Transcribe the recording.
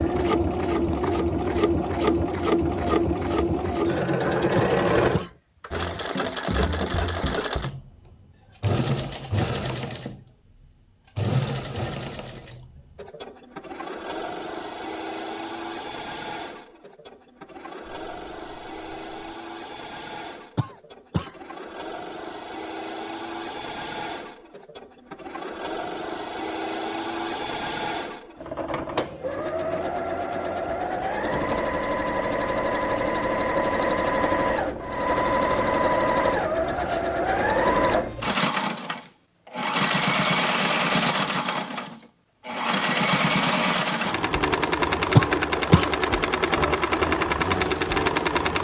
(no speech)